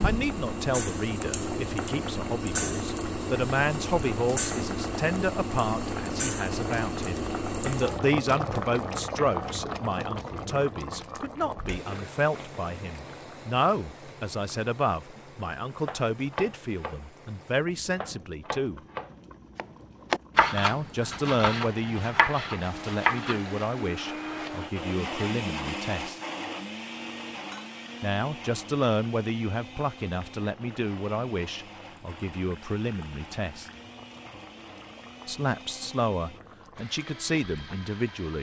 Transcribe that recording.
I need not tell the reader, if he keeps a hobby horse, that a man's hobby horse is as tender a part as he has about him, and that these unprovoked strokes at my Uncle Toby's could not be unfelt by him. No, as I said above, my Uncle Toby did feel them, and very sensibly too. Now, just to learn whether you have pluck enough to let me do what I wish, I'll give you a preliminary test. Now, just to learn whether you have pluck enough to let me do what I wish, I'll give you a preliminary test. Slaps slower, and she could see them individually.